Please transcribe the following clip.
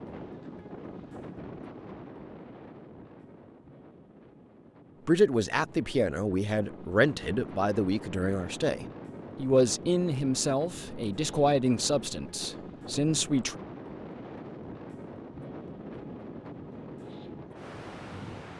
Bridget was at the piano we had rented by the week during our stay. He was in himself a disquieting substance. Since we